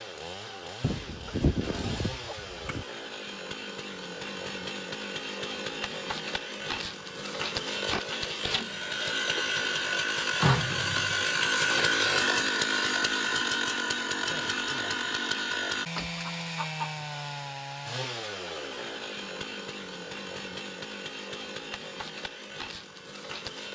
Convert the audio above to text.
(no speech)